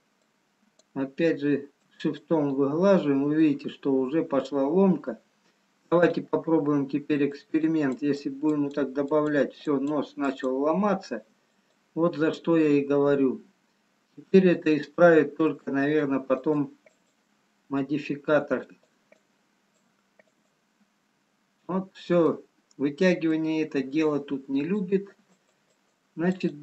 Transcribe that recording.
Опять же, шифтом выглаживаем. Вы видите, что уже пошла ломка. Давайте попробуем теперь эксперимент. Если будем вот так добавлять, все, нос начал ломаться. Вот за что я и говорю. Теперь это исправит только, наверное, потом модификатор. Вот все. Вытягивание это дело тут не любит. Значит,